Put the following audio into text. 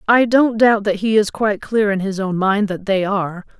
I don't doubt that he is quite clear in his own mind that they are,